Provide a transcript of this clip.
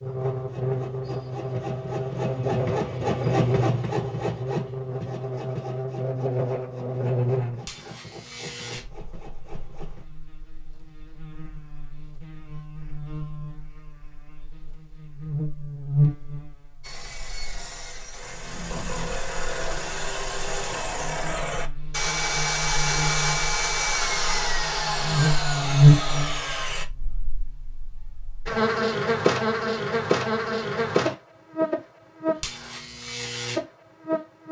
(no speech)